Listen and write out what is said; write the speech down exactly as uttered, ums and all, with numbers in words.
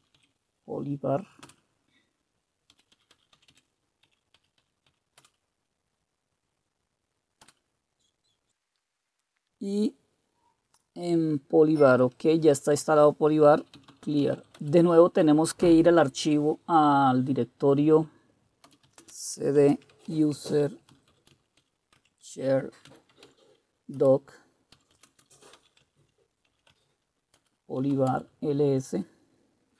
polybar y en polybar, ok, ya está instalado polybar, clear. De nuevo tenemos que ir al archivo, al directorio cd user share doc polybar ls